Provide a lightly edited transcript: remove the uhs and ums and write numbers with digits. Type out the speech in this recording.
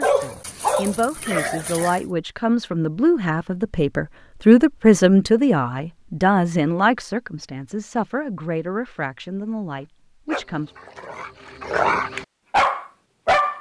In both cases, the light which comes from the blue half of the paper through the prism to the eye does, in like circumstances, suffer a greater refraction than the light which comes